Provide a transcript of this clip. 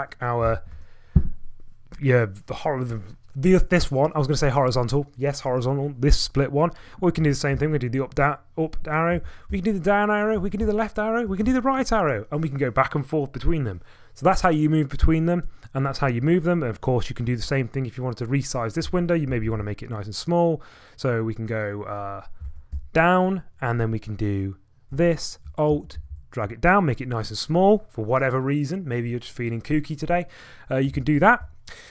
our this one, I was going to say horizontal. Yes, horizontal. This split one. Or we can do the same thing. We can do the up arrow. We can do the down arrow. We can do the left arrow. We can do the right arrow, and we can go back and forth between them. So that's how you move between them, and that's how you move them. And of course, you can do the same thing if you wanted to resize this window. Maybe you want to make it nice and small. So we can go down, and then we can do this, Alt, drag it down, make it nice and small for whatever reason. Maybe you're just feeling kooky today. You can do that.